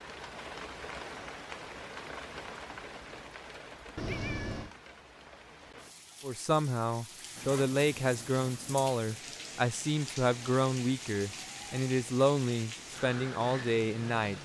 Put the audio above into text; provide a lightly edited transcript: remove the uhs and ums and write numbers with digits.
Or somehow, though the lake has grown smaller, I seem to have grown weaker, and it is lonely spending all day and night